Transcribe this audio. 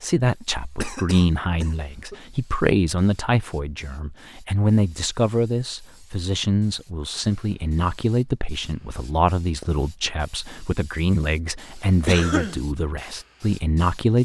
See that chap with green hind legs? He preys on the typhoid germ, and when they discover this, physicians will simply inoculate the patient with a lot of these little chaps with the green legs, and they will do the rest. Inoculate